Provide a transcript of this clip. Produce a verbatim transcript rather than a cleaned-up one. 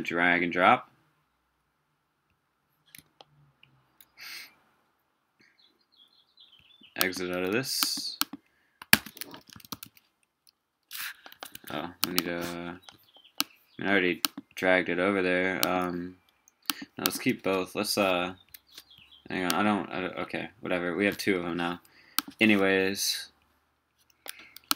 Drag and drop. Exit out of this. Oh, we need to. I mean, I already dragged it over there. Um, now let's keep both. Let's uh, hang on. I don't. I don't. Okay, whatever. We have two of them now. Anyways,